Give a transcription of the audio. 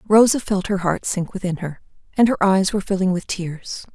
Rosa felt her heart sink within her, and her eyes were filling with tears.